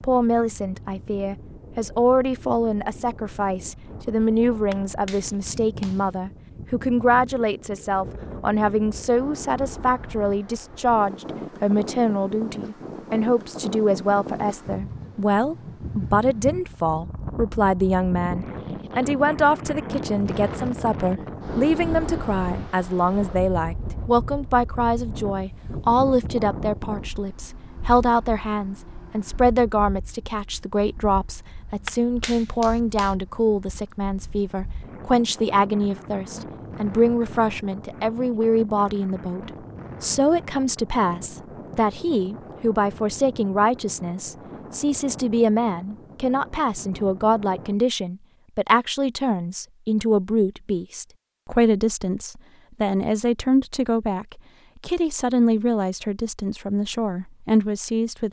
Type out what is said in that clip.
Poor Millicent, I fear, has already fallen a sacrifice to the maneuverings of this mistaken mother, who congratulates herself on having so satisfactorily discharged her maternal duty, and hopes to do as well for Esther. "Well, but it didn't fall," replied the young man, and he went off to the kitchen to get some supper, leaving them to cry as long as they liked. Welcomed by cries of joy, all lifted up their parched lips, held out their hands, and spread their garments to catch the great drops that soon came pouring down to cool the sick man's fever, quench the agony of thirst, and bring refreshment to every weary body in the boat. So it comes to pass that he, who by forsaking righteousness ceases to be a man, cannot pass into a godlike condition, but actually turns into a brute beast. Quite a distance. Then, as they turned to go back, Kitty suddenly realized her distance from the shore, and was seized with